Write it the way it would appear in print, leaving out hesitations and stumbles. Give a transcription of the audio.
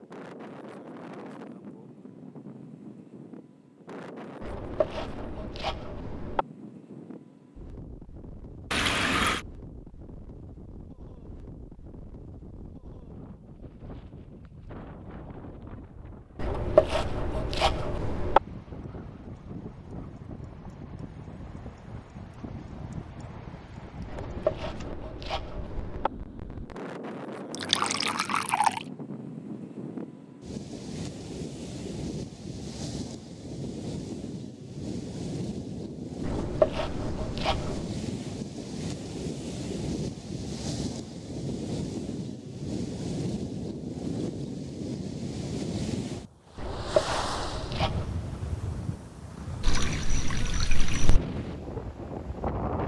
(no speech)